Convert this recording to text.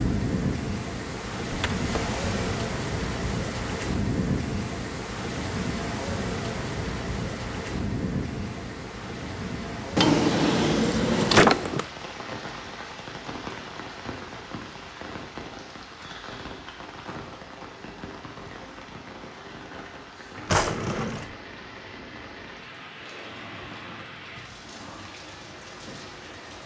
(no speech)